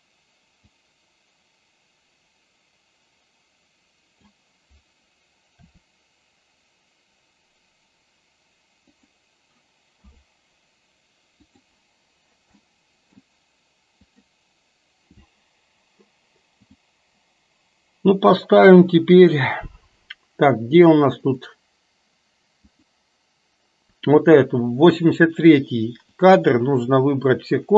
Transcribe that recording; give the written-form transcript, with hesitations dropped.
Ну, поставим теперь. Так, где у нас тут? Вот эту 83-й кадр. Нужно выбрать все